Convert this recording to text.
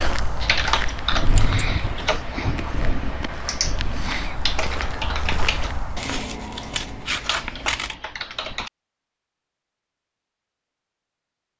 (no speech)